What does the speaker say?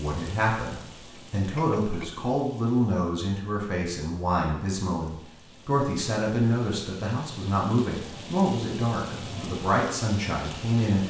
What had happened? And Toto put his cold little nose into her face and whined dismally. Dorothy sat up and noticed that the house was not moving, nor was it dark, for the bright sunshine came in